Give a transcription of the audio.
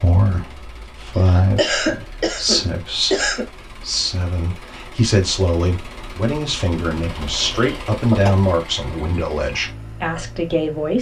4, 5, 6, 7, he said slowly, wetting his finger and making straight up and down marks on the window ledge. Asked a gay voice.